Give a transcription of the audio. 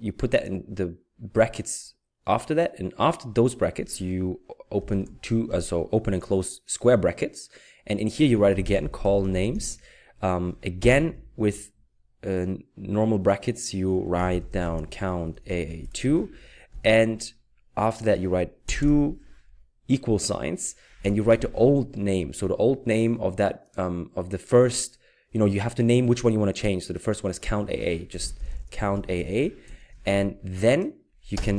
you put that in the brackets after that, and after those brackets you open so open and close square brackets, and in here you write it again, call names. Again with normal brackets you write down count AA2, and after that you write 2 equal signs, and you write the old name. So the old name of that of the first, you have to name which one you want to change. So the first one is count AA, just count AA, and then you can